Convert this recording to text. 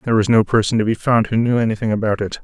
There was no person to be found who knew anything about it.